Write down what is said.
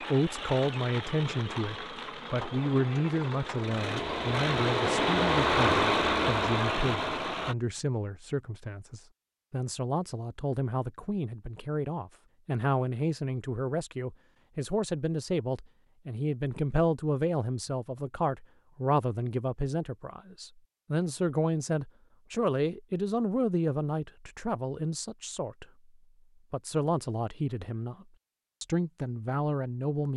Oates called my attention to it, but we were neither much alone, remembering the speedy recovery of Jimmy Pig under similar circumstances. Then Sir Launcelot told him how the Queen had been carried off, and how, in hastening to her rescue, his horse had been disabled, and he had been compelled to avail himself of the cart rather than give up his enterprise. Then Sir Gawain said, "Surely it is unworthy of a knight to travel in such sort." But Sir Launcelot heeded him not. Strength and valor and noble